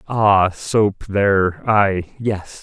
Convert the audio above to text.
Ah, soap there. Aye, yes.